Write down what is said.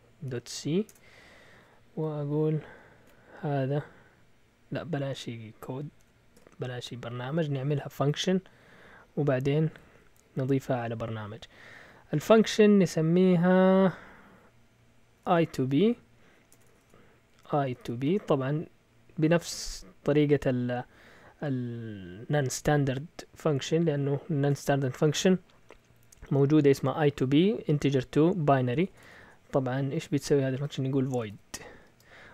دوت سي واقول هذا، لا بلاش كود، بلاش برنامج، نعملها فانكشن وبعدين نضيفها على برنامج. الفانكشن نسميها I to B طبعا بنفس طريقة non standard function، لأنه non standard function موجودة اسمها I to B integer to binary. طبعا ايش بتسوي هذا الفانكشن؟ نقول void